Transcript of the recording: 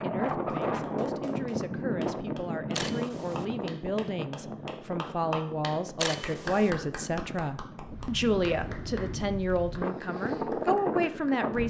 In earthquakes, most injuries occur as people are entering or leaving buildings, from falling walls, electric wires, etc. Julia, to the 10-year-old newcomer, go away from that racist